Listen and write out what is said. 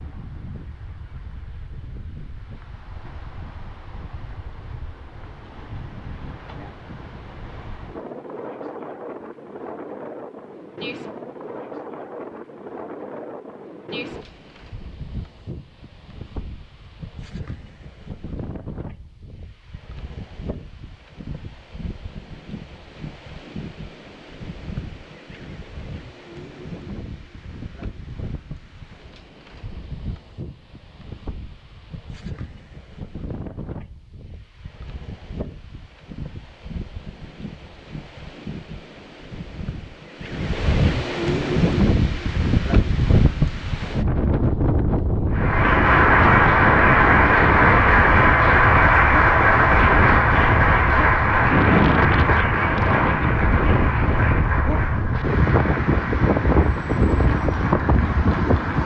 (no speech)